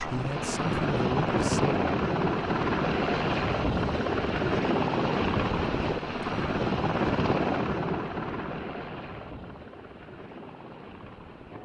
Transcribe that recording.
He had something of a look of soul.